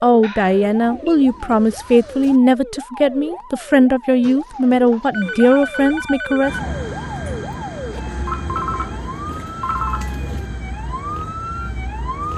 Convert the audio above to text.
Oh, Diana, will you promise faithfully never to forget me, the friend of your youth, no matter what dearer friends may caress?